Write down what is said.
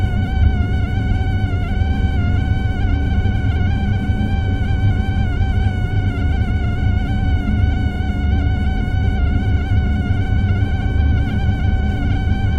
(no speech)